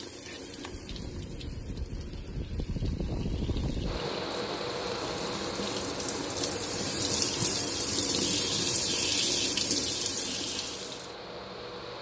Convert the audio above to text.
(no speech)